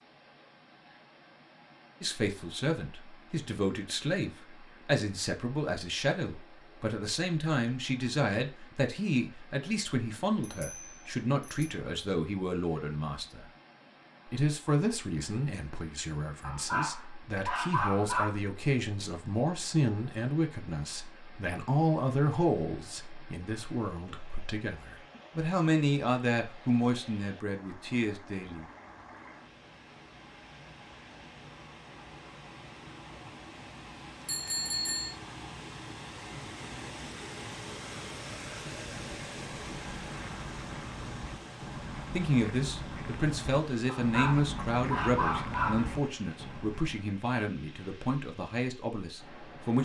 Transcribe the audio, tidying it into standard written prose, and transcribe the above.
His faithful servant, his devoted slave, as inseparable as his shadow, but at the same time she desired that he, at least when he fondled her, should not treat her as though he were lord and master. It is for this reason, and please your reverences, that keyholes are the occasions of more sin and wickedness than all other holes in this world put together. But how many are there who moisten their bread with tears daily? Thinking of this, the prince felt as if a nameless crowd of rebels and unfortunates were pushing him violently to the point of the highest obelisk,